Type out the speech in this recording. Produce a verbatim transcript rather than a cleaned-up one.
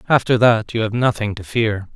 After that, you have nothing to fear.